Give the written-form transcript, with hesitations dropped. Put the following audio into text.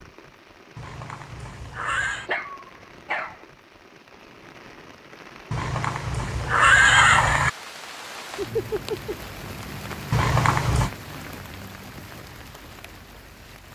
(no speech)